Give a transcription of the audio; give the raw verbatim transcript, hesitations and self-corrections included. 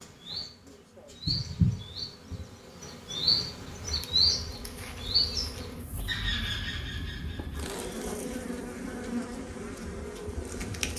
(no speech)